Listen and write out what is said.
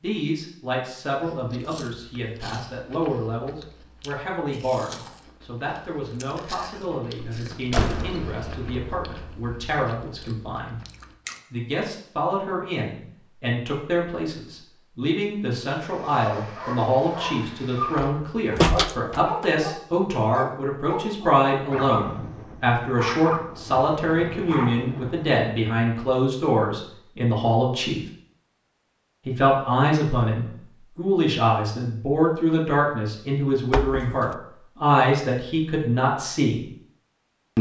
These, like several of the others he had passed at lower levels, were heavily barred, so that there was no possibility of his gaining ingress to the apartment where Tara was confined. The guests followed her in, and took their places, leaving the central aisle from the Hall of Chiefs to the throne clear, for up this O Tar would approach his bride alone, after a short solitary communion with the dead behind closed doors in the Hall of Chiefs. He felt eyes upon him, ghoulish eyes that bored through the darkness into his withering heart, eyes that he could not see.